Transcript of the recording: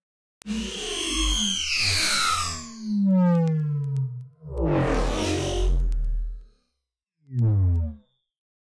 (no speech)